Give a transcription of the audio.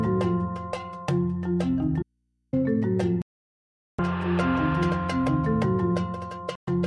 (no speech)